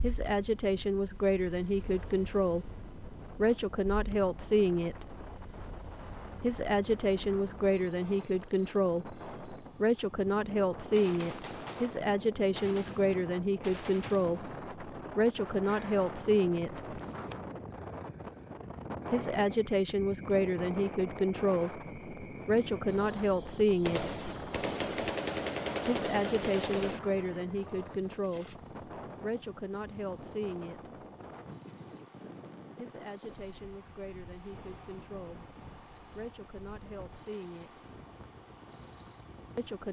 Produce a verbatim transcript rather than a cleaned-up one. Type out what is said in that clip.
His agitation was greater than he could control. Rachel could not help seeing it. His agitation was greater than he could control. Rachel could not help seeing it. His agitation was greater than he could control. Rachel could not help seeing it. His agitation was greater than he could control. Rachel could not help seeing it. His agitation was greater than he could control. Rachel could not help seeing it. His agitation was greater than he could control. Rachel could not help seeing it. Rachel could